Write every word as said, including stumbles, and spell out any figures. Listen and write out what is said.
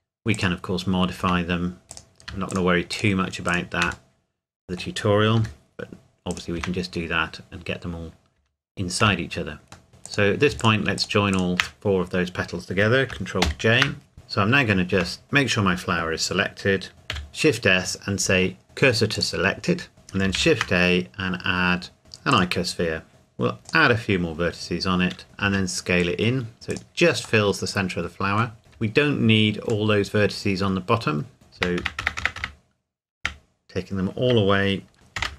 We can of course modify them. I'm not going to worry too much about that for the tutorial, but obviously we can just do that and get them all inside each other. So at this point, let's join all four of those petals together, Control J. So I'm now going to just make sure my flower is selected, Shift S and say cursor to selected, and then Shift A and add an icosphere. We'll add a few more vertices on it and then scale it in so it just fills the center of the flower. We don't need all those vertices on the bottom, so taking them all away,